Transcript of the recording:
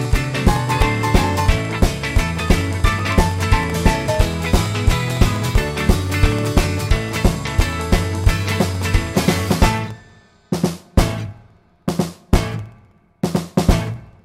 (no speech)